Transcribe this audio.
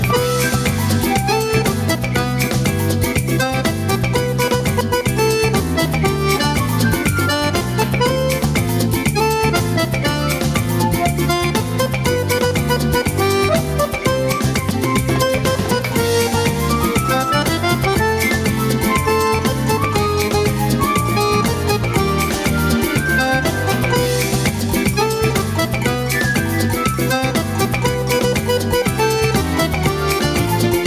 (no speech)